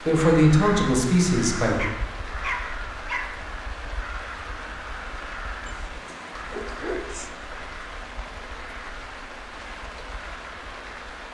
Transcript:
For the intelligible species, but